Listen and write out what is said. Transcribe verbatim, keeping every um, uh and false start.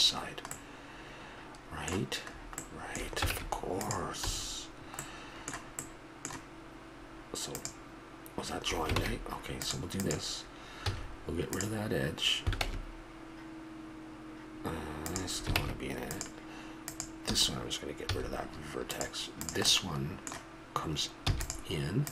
side. Right? Right, of course. So, was that joined, eh? Okay, so we'll do this. We'll get rid of that edge. Uh, I still want to be in it. This one, I'm just going to get rid of that vertex. This one comes in.